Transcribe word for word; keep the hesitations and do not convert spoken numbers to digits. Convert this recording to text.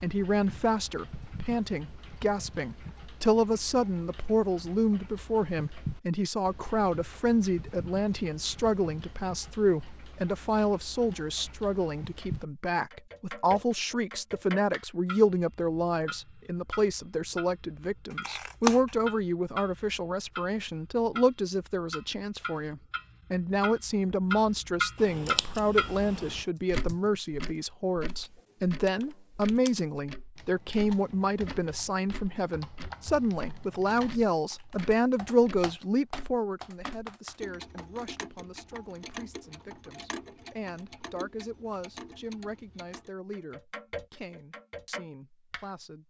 and he ran faster, panting, gasping, till of a sudden the portals loomed before him, and he saw a crowd of frenzied Atlanteans struggling to pass through, and a file of soldiers struggling to keep them back. With awful shrieks the fanatics were yielding up their lives in the place of their selected victims. We worked over you with artificial respiration till it looked as if there was a chance for you. And now it seemed a monstrous thing that proud Atlantis should be at the mercy of these hordes. And then, amazingly, there came what might have been a sign from heaven. Suddenly, with loud yells, a band of Drilgos leaped forward from the head of the stairs and rushed upon the struggling priests and victims. And, dark as it was, Jim recognized their leader, Cain, seen, placid,